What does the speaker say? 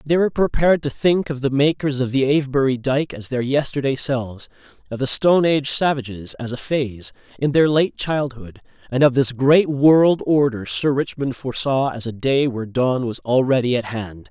They were prepared to think of the makers of the Avebury Dyke as their yesterday selves, of the Stone Age savages as a phase in their late childhood, and of this great world order Sir Richmond foresaw as a day where dawn was already at hand.